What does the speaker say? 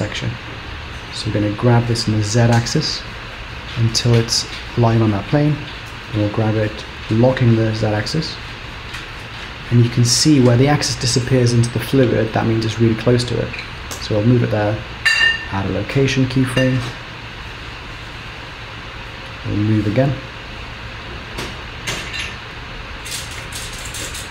section. So we're going to grab this in the Z-axis until it's lying on that plane, and we'll grab it locking the Z-axis, and you can see where the axis disappears into the fluid, that means it's really close to it. So I'll move it there, add a location keyframe, we'll move again,